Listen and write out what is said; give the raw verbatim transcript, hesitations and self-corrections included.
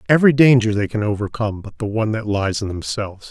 every danger they can overcome but the one that lies in themselves.